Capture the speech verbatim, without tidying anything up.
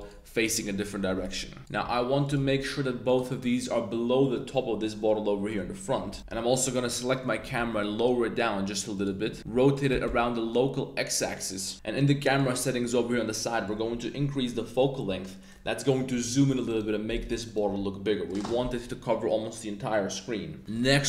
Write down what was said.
facing a different direction. Now I want to make sure that both of these are below the top of this bottle over here in the front. And I'm also going to select my camera and lower it down just a little bit, rotate it around the local x-axis, and in the camera settings over here on the side we're going to increase the focal length. That's going to zoom in a little bit and make this bottle look bigger. We want it to cover almost the entire screen. Next